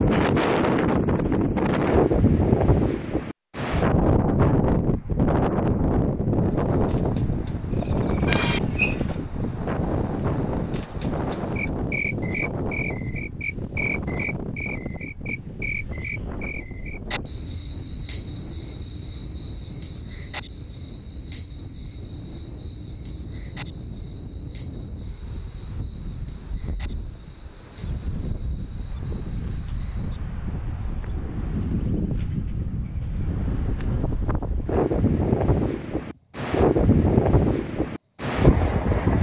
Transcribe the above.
(no speech)